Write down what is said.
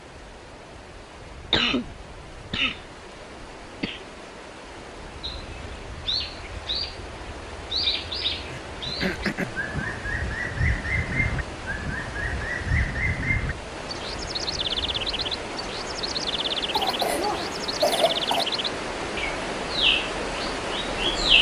(no speech)